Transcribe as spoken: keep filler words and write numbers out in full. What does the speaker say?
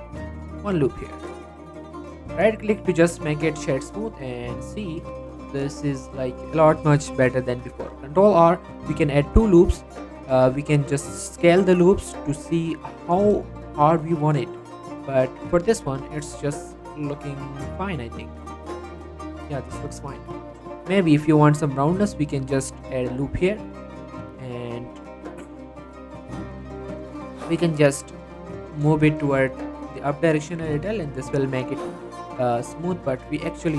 one loop here. Right click to just make it shade smooth, and see, this is like a lot much better than before. Control R, we can add two loops. Uh, we can just scale the loops to see how hard we want it, but for this one it's just looking fine. I think, yeah, this looks fine. Maybe if you want some roundness, we can just add a loop here, and we can just move it toward the up direction a little, and this will make it uh, smooth, but we actually